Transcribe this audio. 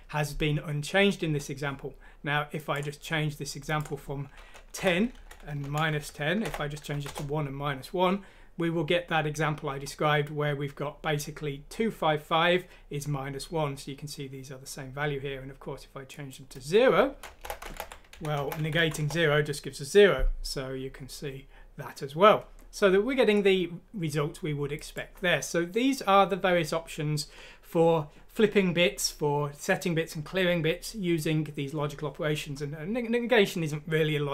has been unchanged in this example. Now, if I just change this example from 10 and minus 10, if I just change it to 1 and minus 1, we will get that example I described where we've got basically 255 is minus 1. So you can see these are the same value here. And of course, if I change them to 0, well, negating 0 just gives us 0. So you can see that as well. So that we're getting the results we would expect there. So these are the various options for flipping bits, for setting bits and clearing bits using these logical operations. And negation isn't really a